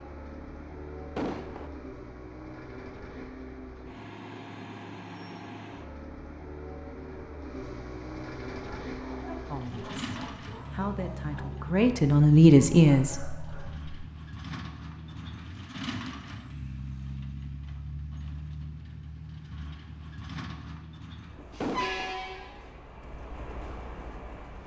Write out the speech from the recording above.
How that title grated on Alita's ears.